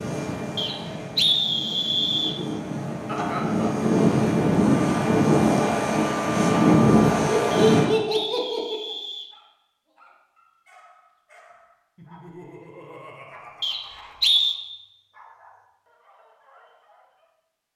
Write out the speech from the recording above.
(no speech)